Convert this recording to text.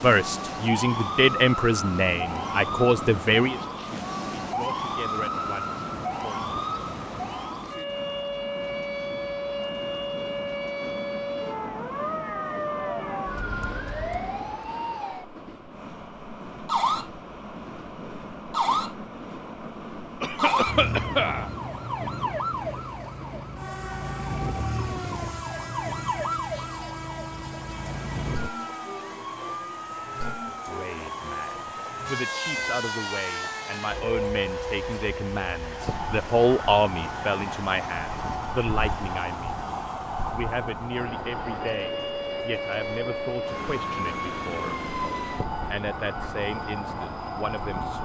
First, using the dead emperor's name, I caused the various to be brought together at once to form with the chiefs out of the way, and my own men taking their commands, the whole army fell into my hands. The lightning, I mean. We have it nearly every day, yet I have never thought to question it before. And at that same instant, one of them